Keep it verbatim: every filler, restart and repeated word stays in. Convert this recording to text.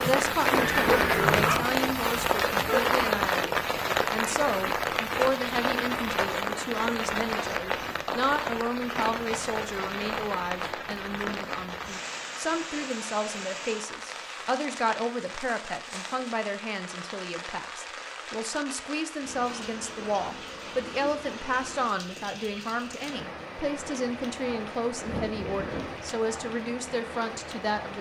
This caught much of the Italian horse were completely annihilated, and so, before the heavy infantry of the two armies met each other, not a Roman cavalry soldier remained alive and unwounded on the field. Some threw themselves in their faces, others got over the parapet and hung by their hands until he had passed, while some squeezed themselves against the wall, but the elephant passed on without doing harm to any, placed his infantry in close and heavy order, so as to reduce their front to that of the